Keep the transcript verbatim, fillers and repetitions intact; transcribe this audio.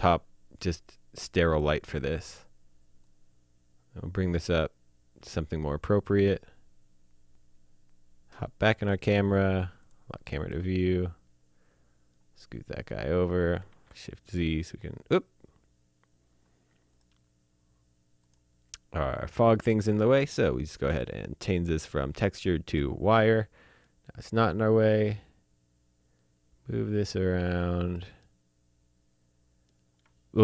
pop just sterile light for this. I'll bring this up to something more appropriate. Hop back in our camera, lock camera to view, scoot that guy over, Shift Z so we can, oop. Our fog thing's in the way, so we just go ahead and change this from textured to wire. Now it's not in our way. Move this around.